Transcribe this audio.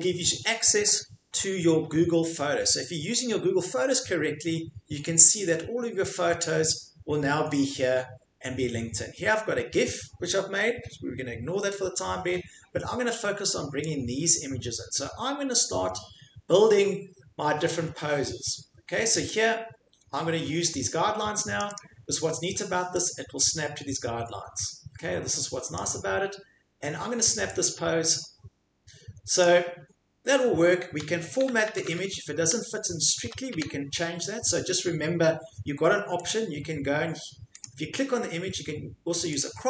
give you access to your Google Photos. So if you're using your Google Photos correctly, you can see that all of your photos will now be here and be linked in. Here I've got a GIF which I've made, because we're going to ignore that for the time being, but I'm going to focus on bringing these images in. So I'm going to start building my different poses. Okay, so here I'm going to use these guidelines now. Because what's neat about this, it will snap to these guidelines. Okay, this is what's nice about it. And I'm going to snap this pose. So that will work. We can format the image. If it doesn't fit in strictly, we can change that. So just remember, you've got an option. You can go and if you click on the image, you can also use a crop